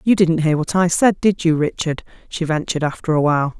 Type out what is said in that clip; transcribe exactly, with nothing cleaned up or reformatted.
"You didn't hear what I said, did you, Richard?" she ventured after a while.